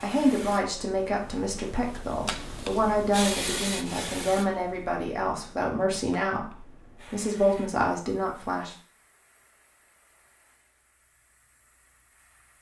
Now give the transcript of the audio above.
I ain't obliged to make up to Mr. Peck, though, for what I'd done in the beginning by condemning everybody else without mercy now. Mrs. Bolton's eyes did not flash